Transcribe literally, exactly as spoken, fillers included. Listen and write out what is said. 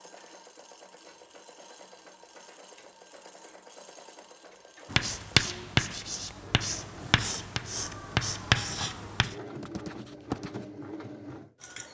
(no speech)